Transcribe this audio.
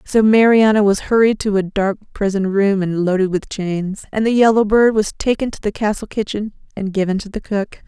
So Mariana was hurried to a dark prison room and loaded with chains, and the yellow bird was taken to the castle kitchen and given to the cook.